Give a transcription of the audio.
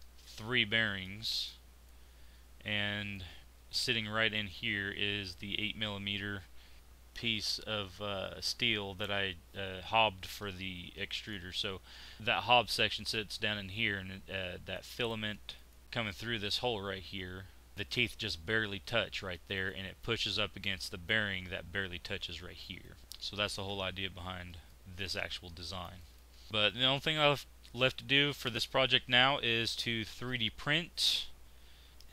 3 bearings, and sitting right in here is the 8mm piece of steel that I hobbed for the extruder. So that hob section sits down in here, and that filament coming through this hole right here, the teeth just barely touch right there, and it pushes up against the bearing that barely touches right here. So that's the whole idea behind this actual design. But the only thing I've left to do for this project now is to 3D print